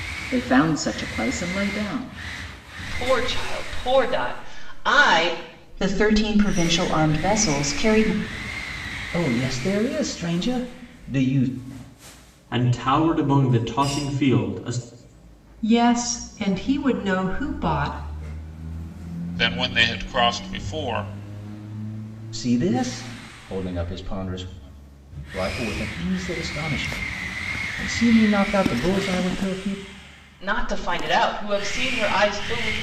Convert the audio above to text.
They found such a place and lay down. Poor child, poor Dot. The 13 provincial armed vessels carried... Oh, yes, there is, stranger. Do you... And towered among the tossing field. Yes, and he would know who bought. Than when they had crossed before. See this? Holding up his ponderous rifle with an ease that astonished me. And see me knock out the bullseye with her feet? Not to find it out, who have seen her eyes fill with